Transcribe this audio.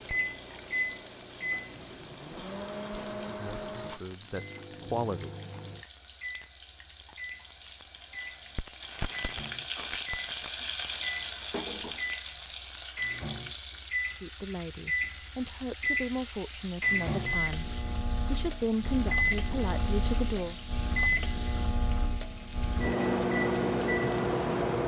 for that quality. The lady, and hope to be more fortunate another time. He should then conduct her politely to the door.